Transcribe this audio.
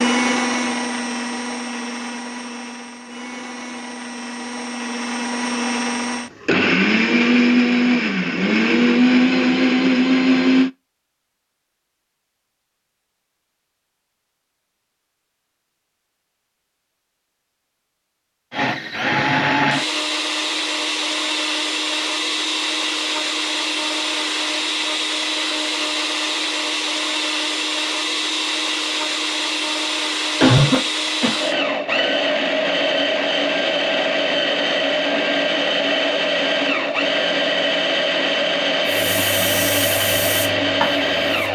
(no speech)